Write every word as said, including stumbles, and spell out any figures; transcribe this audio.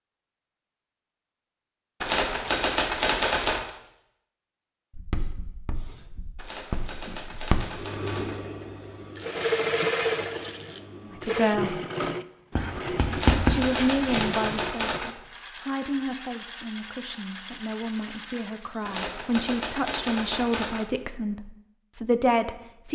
Like a girl. She was kneeling by the sofa, hiding her face in the cushions that no one might hear her cry, when she was touched on the shoulder by Dixon. For the dead